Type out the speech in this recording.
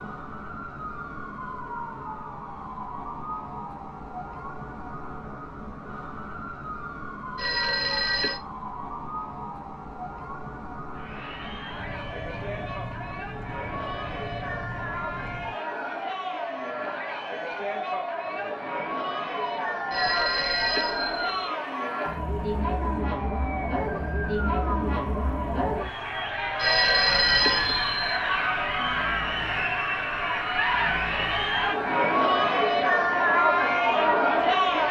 (no speech)